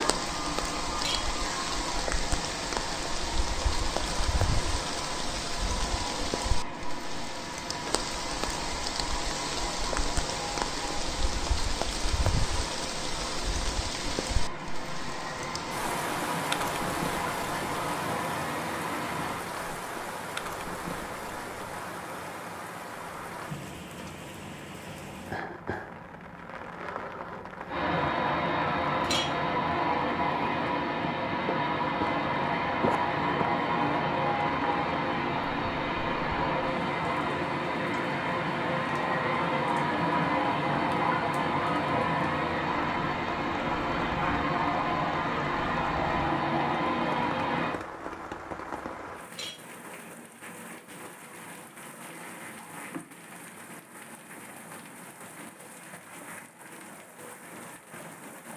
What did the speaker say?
(no speech)